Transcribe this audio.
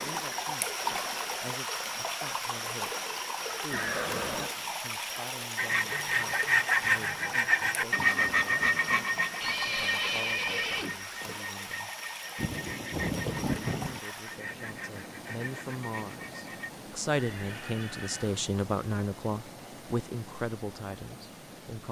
as if a shot had hit it. Food came spattering down the top and made a beat of broken rubber and followed by the heavy window. With their shouts of "Men from Mars." Excited men came to the station about 9 o'clock with incredible tidings.